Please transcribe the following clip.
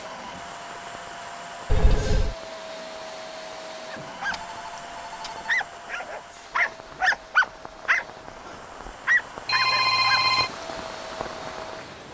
(no speech)